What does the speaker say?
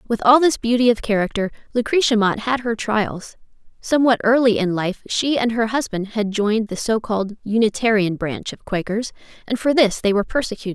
With all this beauty of character, Lucretia Mott had her trials. Somewhat early in life, she and her husband had joined the so-called Unitarian branch of Quakers, and for this they were persecuted.